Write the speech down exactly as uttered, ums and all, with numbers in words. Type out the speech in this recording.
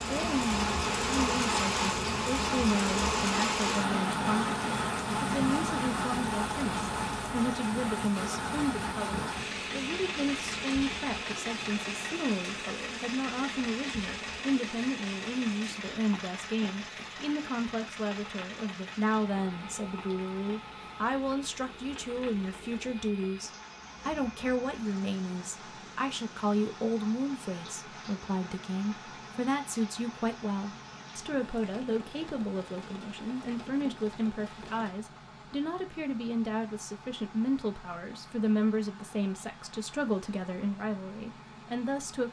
Much of wood became a splendid color. The woody in its strange fact of substances similarly colored had not often originated, independently of any useful end thus gained, in the complex laboratory of the— "Now then," said the Boolooroo, "I will instruct you two in your future duties. I don't care what your name is. I shall call you Old Moonface," replied the king, "for that suits you quite well." Mister Apoda, though capable of locomotion, and furnished with imperfect eyes, did not appear to be endowed with sufficient mental powers for the members of the same sex to struggle together in rivalry, and thus to